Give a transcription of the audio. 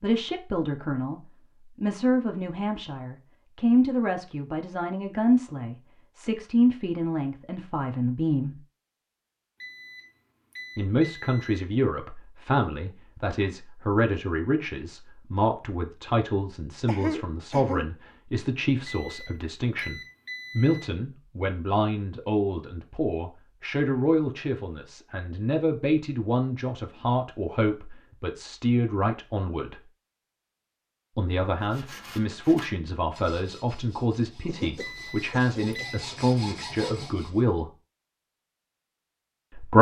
But a shipbuilder colonel, Meserve of New Hampshire, came to the rescue by designing a gun sleigh 16 feet in length and 5 in the beam. In most countries of Europe, family, that is, hereditary riches, marked with titles and symbols from the sovereign, is the chief source of distinction. Milton, when blind, old, and poor, showed a royal cheerfulness, and never bated one jot of heart or hope, but steered right onward. On the other hand, the misfortunes of our fellows often causes pity, which has in it a strong mixture of goodwill.